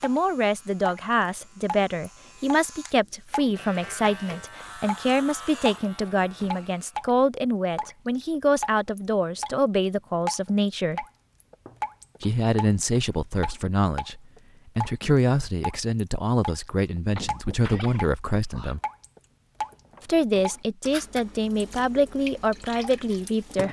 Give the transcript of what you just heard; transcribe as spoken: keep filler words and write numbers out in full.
The more rest the dog has, the better. He must be kept free from excitement, and care must be taken to guard him against cold and wet when he goes out of doors to obey the calls of nature. He had an insatiable thirst for knowledge, and her curiosity extended to all of those great inventions which are the wonder of Christendom. After this, it is that they may publicly or privately reap their